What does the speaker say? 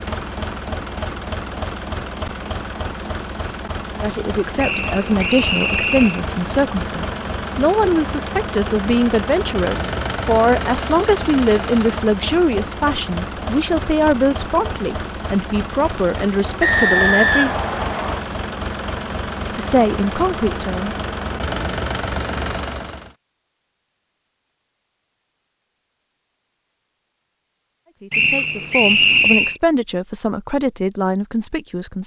that it is accepted as an additional extenuating circumstance. No one will suspect us of being adventurous, for as long as we live in this luxurious fashion, we shall pay our bills promptly, and be proper and respectable in every... to say in concrete terms. Likely to take the form of an expenditure for some accredited line of conspicuous consumption.